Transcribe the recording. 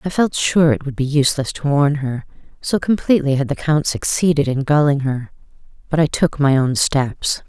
I felt sure it would be useless to warn her, so completely had the Count succeeded in gulling her. But I took my own steps.